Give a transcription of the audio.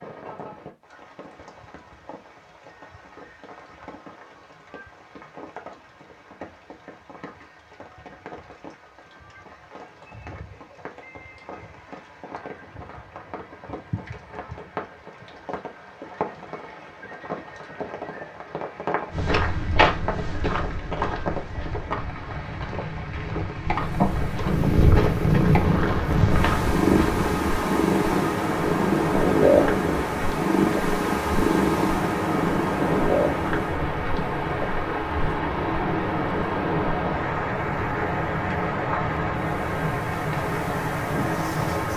(no speech)